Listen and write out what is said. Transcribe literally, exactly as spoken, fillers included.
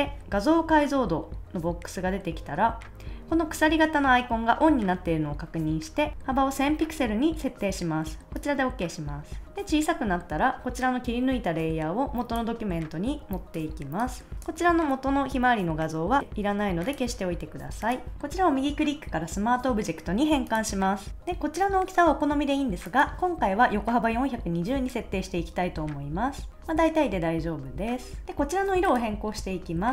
画像解像度のボックスが出てきたら、この鎖型のアイコンがオンになっているのを確認して幅をせんピクセルに設定します。こちらで OK します。で、小さくなったらこちらの切り抜いたレイヤーを元のドキュメントに持っていきます。こちらの元のひまわりの画像はいらないので消しておいてください。こちらを右クリックからスマートオブジェクトに変換します。で、こちらの大きさはお好みでいいんですが、今回は横幅よんひゃくにじゅうに設定していきたいと思います。まあ、大体で大丈夫です。で、こちらの色を変更していきます。